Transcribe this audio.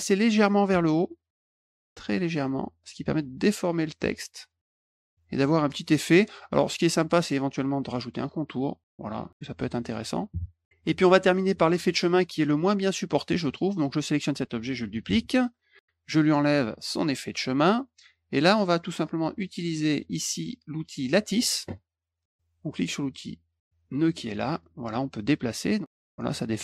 C'est légèrement vers le haut, très légèrement, ce qui permet de déformer le texte et d'avoir un petit effet. Alors ce qui est sympa, c'est éventuellement de rajouter un contour, voilà, ça peut être intéressant. Et puis on va terminer par l'effet de chemin qui est le moins bien supporté, je trouve. Donc je sélectionne cet objet, je le duplique, je lui enlève son effet de chemin, et là on va tout simplement utiliser ici l'outil lattice. On clique sur l'outil nœud qui est là, voilà, on peut déplacer, voilà, ça déforme.